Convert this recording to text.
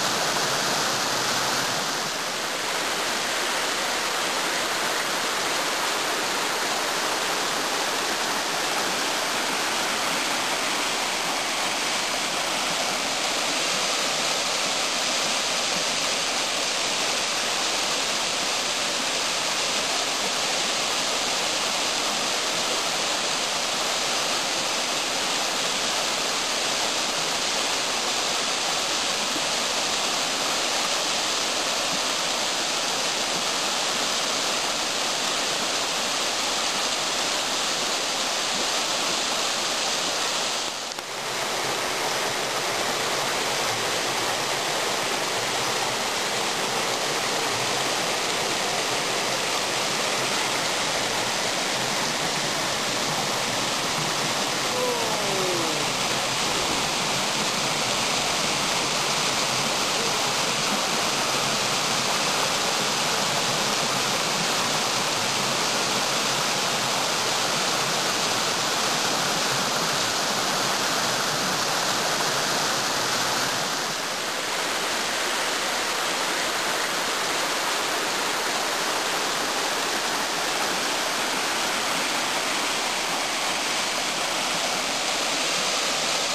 (no speech)